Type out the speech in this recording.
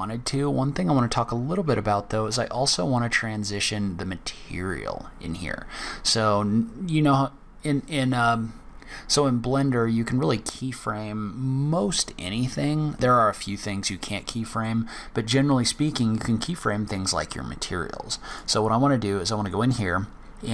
wanted to. One thing I want to talk a little bit about though is I also want to transition the material in here. So you know, in Blender you can really keyframe most anything. There are a few things you can't keyframe, but generally speaking you can keyframe things like your materials. So what I want to do is I want to go in here